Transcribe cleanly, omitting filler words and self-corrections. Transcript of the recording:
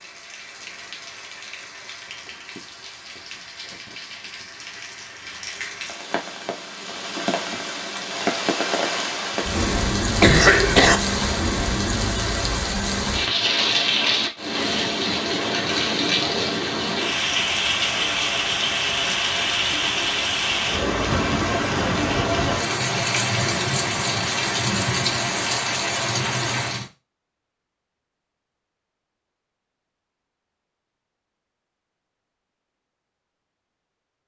(no speech)